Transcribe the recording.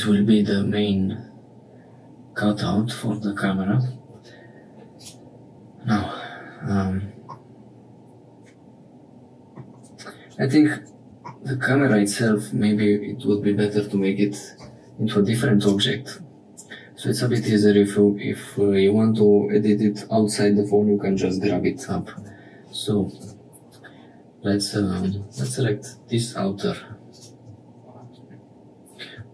will be the main cutout for the camera. Now, I think the camera itself, maybe it would be better to make it into a different object. So it's a bit easier if you want to edit it outside the phone, you can just grab it up. So let's select this outer